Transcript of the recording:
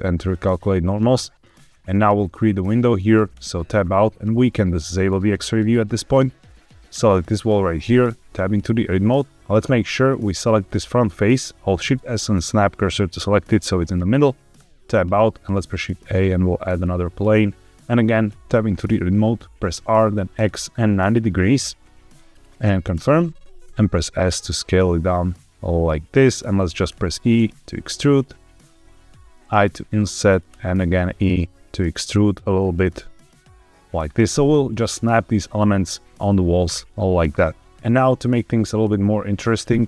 enter calculate normals. And now we'll create a window here, so tab out, and we can disable the X-ray view at this point. Select this wall right here, tab into the edit mode. Let's make sure we select this front face, hold Shift S and snap cursor to select it so it's in the middle. Tab out, and let's press Shift A and we'll add another plane. And again, tab into the edit mode, press R, then X and 90 degrees. And confirm, and press S to scale it down like this. And let's just press E to extrude, I to inset, and again E to extrude a little bit like this. So we'll just snap these elements on the walls like that. And now to make things a little bit more interesting,